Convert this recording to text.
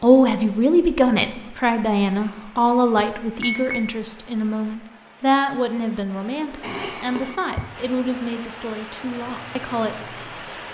"Oh, have you really begun it?" cried Diana, all alight with eager interest in a moment. "That wouldn't have been romantic, and besides, it would have made the story too long. I call it